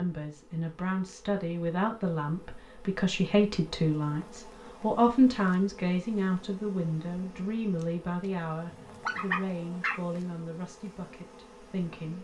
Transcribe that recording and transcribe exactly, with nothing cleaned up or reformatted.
members in a brown study without the lamp because she hated two lights, or oftentimes gazing out of the window dreamily by the hour, the rain falling on the rusty bucket, thinking,